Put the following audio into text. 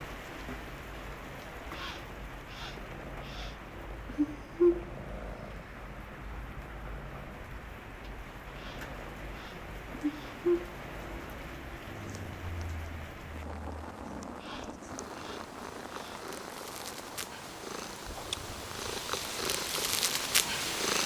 (no speech)